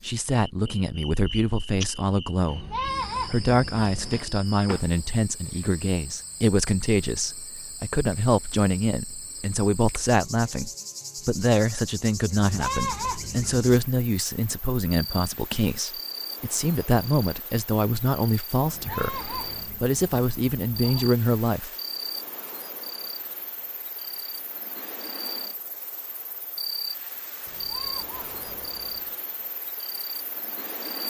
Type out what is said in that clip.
She sat looking at me with her beautiful face all aglow, her dark eyes fixed on mine with an intense and eager gaze. It was contagious. I could not help joining in, and so we both sat laughing. But there, such a thing could not happen, and so there is no use in supposing an impossible case. It seemed at that moment as though I was not only false to her, but as if I was even endangering her life.